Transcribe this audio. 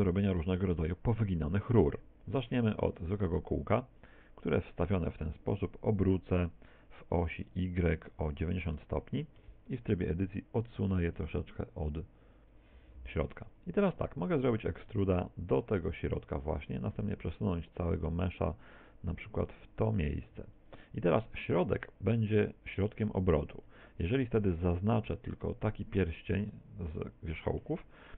do robienia różnego rodzaju powyginanych rur. Zaczniemy od zwykłego kółka, które jest wstawione w ten sposób. Obrócę w osi Y o 90 stopni i w trybie edycji odsunę je troszeczkę od środka. I teraz tak, mogę zrobić ekstruda do tego środka właśnie, następnie przesunąć całego mesza na przykład w to miejsce. I teraz środek będzie środkiem obrotu. Jeżeli wtedy zaznaczę tylko taki pierścień z wierzchołków,